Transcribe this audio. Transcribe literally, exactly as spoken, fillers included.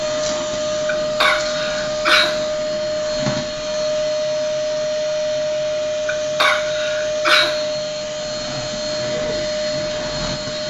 (no speech)